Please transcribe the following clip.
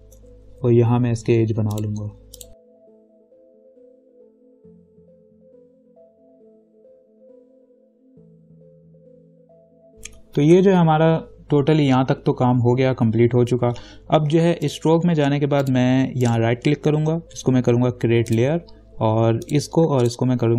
और यहाँ मैं इसके एज बना लूँगा। तो ये जो है हमारा टोटली यहाँ तक तो काम हो गया, कंप्लीट हो चुका। अब जो है स्ट्रोक में जाने के बाद मैं यहाँ राइट क्लिक करूँगा, इसको मैं करूँगा क्रिएट लेयर और इसको मैं करूँगा